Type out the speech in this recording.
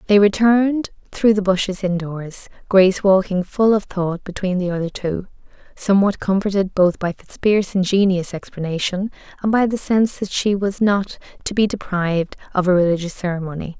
They returned through the bushes indoors, Grace walking full of thought between the other two, somewhat comforted both by Fitzbierce's ingenious explanation and by the sense that she was not to be deprived of a religious ceremony.